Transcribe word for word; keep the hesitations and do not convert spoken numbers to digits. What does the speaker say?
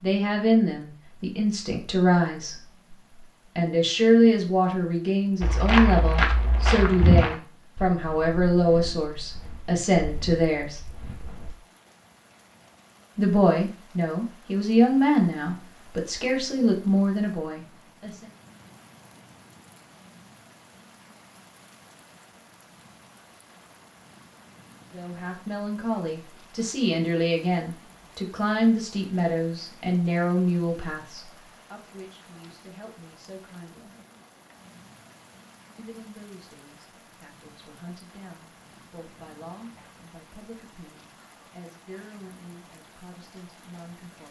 They have in them the instinct to rise. And as surely as water regains its own level, so do they, from however low a source, ascend to theirs. The boy, no, he was a young man now, but scarcely looked more than a boy. Though half melancholy, to see Enderley again, to climb the steep meadows and narrow mule paths, up which he used to help me so kindly. Even in those days, captives were hunted down, both by law and by public opinion, as virulently as Protestant nonconformists.